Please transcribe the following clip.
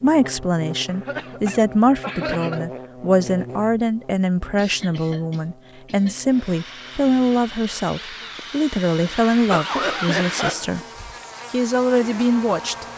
My explanation is that Marfa Petrovna was an ardent and impressionable woman, and simply fell in love herself, literally fell in love with your sister. He is already being watched.